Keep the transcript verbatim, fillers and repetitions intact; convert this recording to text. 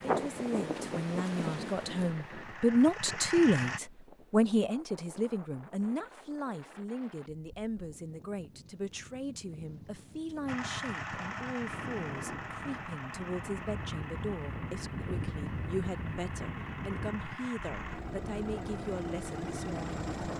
It was late when Lanyard got home, but not too late. When he entered his living room, enough life lingered in the embers in the grate to betray to him a feline shape on all fours, creeping towards his bedchamber door. As quickly, you had better, and come hither, that I may give you a lesson this morning.